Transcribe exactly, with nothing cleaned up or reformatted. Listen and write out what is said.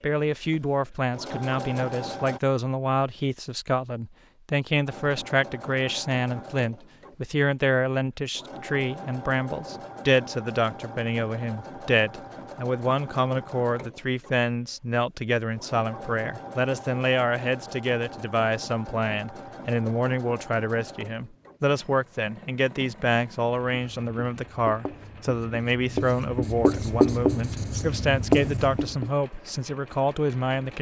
Barely a few dwarf plants could now be noticed, like those on the wild heaths of Scotland. Then came the first tract of greyish sand and flint, with here and there a lentish tree and brambles. "Dead," said the doctor, bending over him. "Dead." And with one common accord, the three friends knelt together in silent prayer. "Let us then lay our heads together to devise some plan, and in the morning we'll try to rescue him. Let us work then, and get these bags all arranged on the rim of the car, so that they may be thrown overboard in one movement." Circumstance gave the doctor some hope, since it recalled to his mind the